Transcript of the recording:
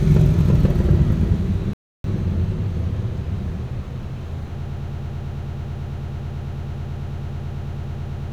(no speech)